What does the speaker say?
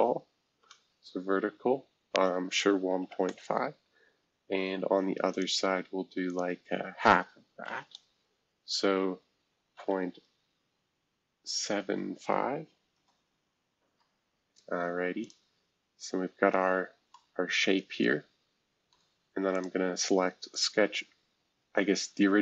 tall. So vertical, sure 1.5. And on the other side, we'll do like half of that. So 0.75. Alrighty. So we've got our shape here. And then I'm going to select sketch, I guess the original